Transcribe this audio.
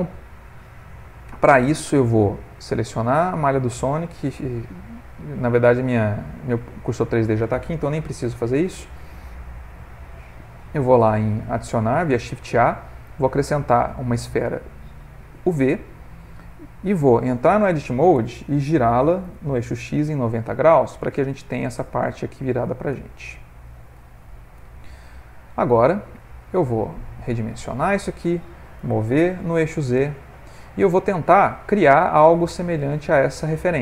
Para isso eu vou selecionar a malha do Sonic, que na verdade meu cursor 3D já está aqui, então eu nem preciso fazer isso. Eu vou lá em adicionar, via Shift A, vou acrescentar uma esfera UV e vou entrar no Edit Mode e girá-la no eixo X em 90 graus, para que a gente tenha essa parte aqui virada para a gente. Agora eu vou redimensionar isso aqui, mover no eixo Z, e eu vou tentar criar algo semelhante a essa referência.